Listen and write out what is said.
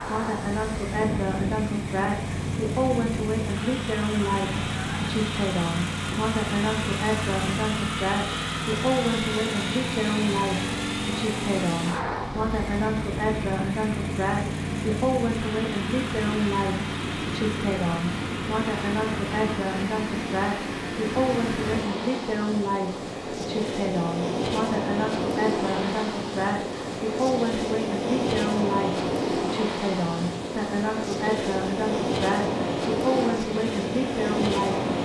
Not enough to add enough bread. We all went away and lived very light. She played on. Not enough to add enough bread. We all went away and lived very light. She played on. Not enough to add enough bread. We all went away and lived very light. She played on. Not enough to add enough bread. We all went away and lived very light. She played on. Not enough to add enough bread. We all went away and lived very light. She played on. Not enough to add enough bread. We all went away and lived very light.